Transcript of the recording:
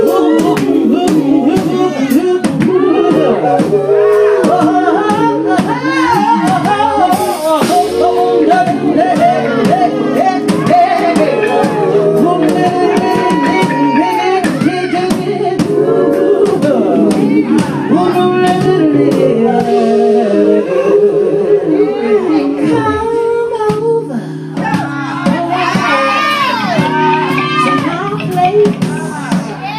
(no speech)